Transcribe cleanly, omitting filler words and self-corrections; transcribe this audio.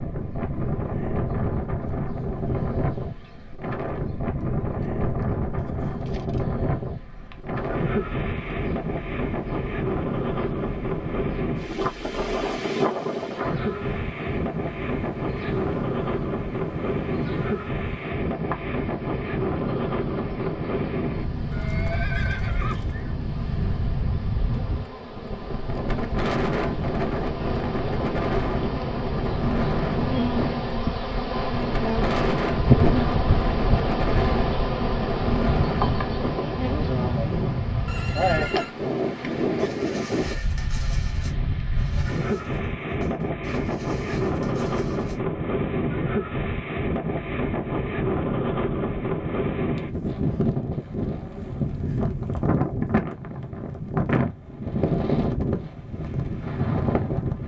(no speech)